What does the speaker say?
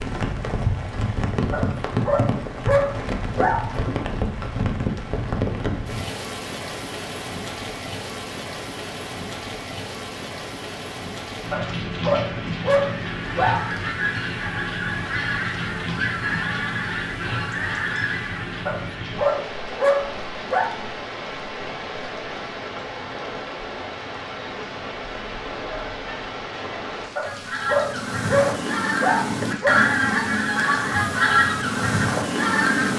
(no speech)